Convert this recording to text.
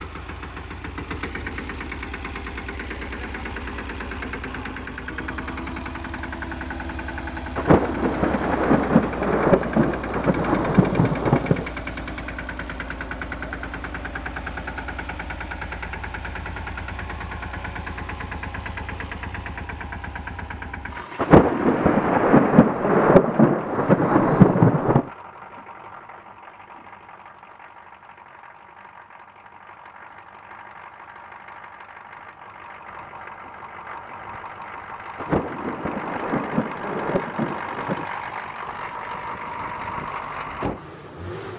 (no speech)